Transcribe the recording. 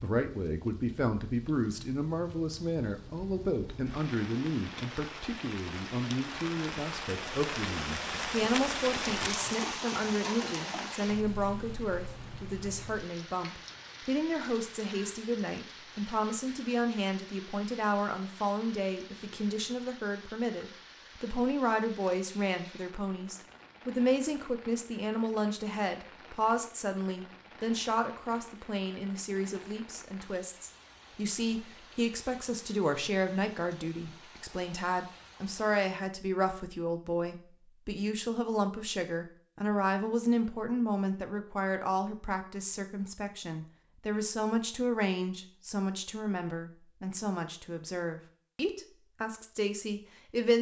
The right leg would be found to be bruised in a marvelous manner all about and under the knee, and particularly on the inferior aspect of the knee. The animal's 4 feet was snipped from under it neatly, sending the bronco to earth with a disheartening bump. Bidding their hosts a hasty good night, and promising to be on hand at the appointed hour on the following day if the condition of the herd permitted, the Pony Rider Boys ran for their ponies. With amazing quickness the animal lunged ahead, paused suddenly, then shot across the plain in a series of leaps and twists. "You see, he expects us to do our share of night guard duty," explained Tad. "I'm sorry I had to be rough with you, old boy, but you shall have a lump of sugar." An arrival was an important moment that required all her practiced circumspection. There was so much to arrange, so much to remember, and so much to observe. "Eat?" asked Stacy, evincing